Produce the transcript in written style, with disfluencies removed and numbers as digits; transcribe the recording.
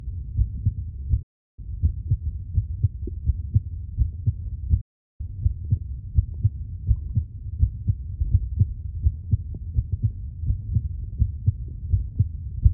(no speech)